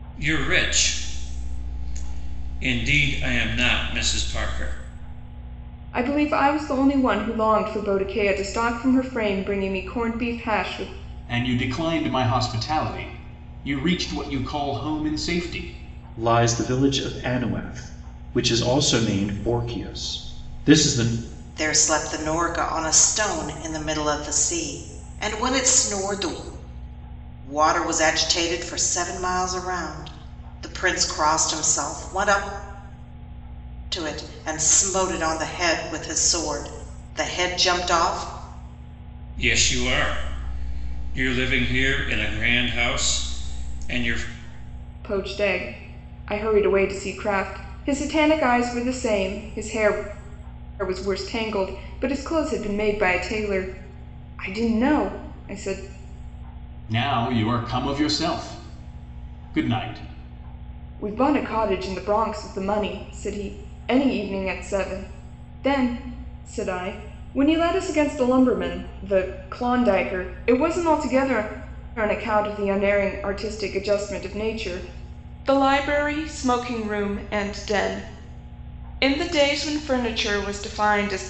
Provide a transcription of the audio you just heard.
You're rich." "Indeed I am not, Mrs. Parker." I believe I was the only one who longed for Boadicea to stalk from her frame, bringing me corned beef hash with... "And you declined my hospitality. You reached what you call home in safety." Lies the village of Anuath, which is also named Orchios. This is the... "There slept the Norga on a stone in the middle of the sea, and when it snored, the water was agitated for 7 miles around. The prince crossed himself, went up to it, and smote it on the head with his sword. The head jumped off." "Yes, you are. You're living here in a grand house, and you're..." Poached egg. I hurried away to see Kraft. His satanic eyes were the same. His hair was worse tangled, but his clothes had been made by a tailor. "I didn't know," I said. "Now you are come of yourself. Good night." "We've bought a cottage in the Bronx with the money," said he. "Any evening at 7. "Then," said I, "when you led us against the lumberman, the Klondiker, it wasn't altogether on account of the unerring artistic adjustment of nature. The library, smoking room, and den. In the days when furniture was defined as